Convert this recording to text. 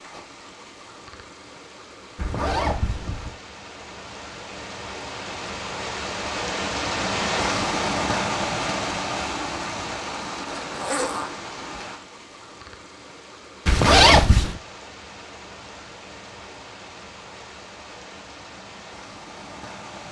(no speech)